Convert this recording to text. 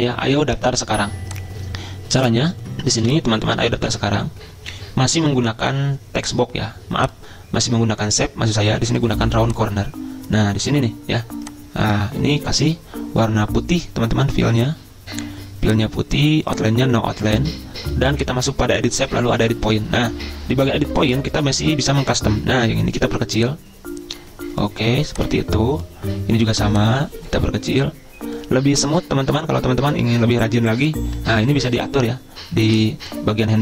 Ya, ayo daftar sekarang. Caranya di sini teman-teman, ayo daftar sekarang. Masih menggunakan text box ya. Maaf, masih menggunakan shape, maksud saya di sini gunakan round corner. Nah, di sini nih ya. Nah, ini kasih warna putih teman-teman, filenya putih, outline-nya no outline, dan kita masuk pada edit shape, lalu ada edit point. Nah, di bagian edit point kita masih bisa mengcustom. Nah, yang ini kita perkecil. Oke, seperti itu. Ini juga sama, kita perkecil. Lebih smooth teman-teman, kalau teman-teman ingin lebih rajin lagi. Nah, ini bisa diatur ya di bagian handle.